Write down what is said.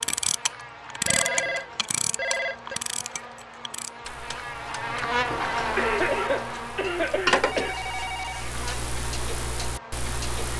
(no speech)